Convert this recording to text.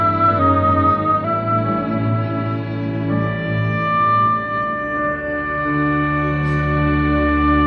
(no speech)